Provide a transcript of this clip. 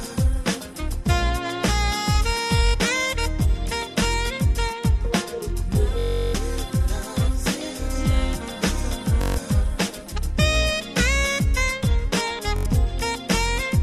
(no speech)